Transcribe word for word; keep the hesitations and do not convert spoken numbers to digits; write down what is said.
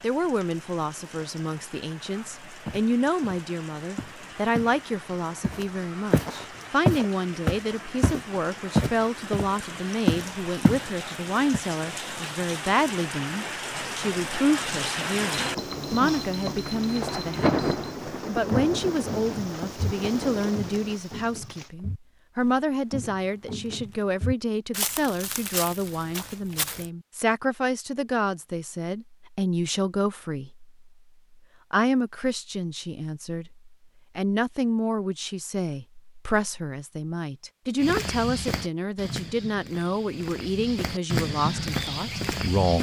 There were women philosophers amongst the ancients, and you know, my dear mother, that I like your philosophy very much. Finding one day that a piece of work which fell to the lot of the maid who went with her to the wine cellar was very badly done, she reproved her severely. Monica had become used to the habit, but when she was old enough to begin to learn the duties of housekeeping, her mother had desired that she should go every day to the cellar to draw the wine for the midday. Sacrifice to the gods, they said, and you shall go free. I am a Christian, she answered, and nothing more would she say, press her as they might. Did you not tell us at dinner that you did not know what you were eating because you were lost in thought? Wrong.